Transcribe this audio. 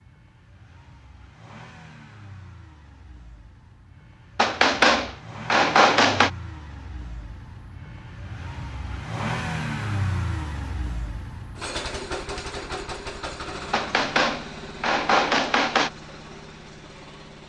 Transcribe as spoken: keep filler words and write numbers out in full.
(no speech)